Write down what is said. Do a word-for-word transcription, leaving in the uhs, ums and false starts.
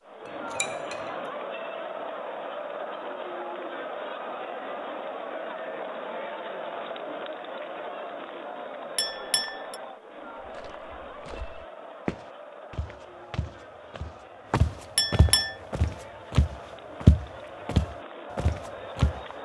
(no speech)